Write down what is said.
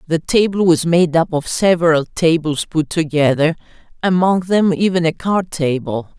The table was made up of several tables put together, among them even a card table.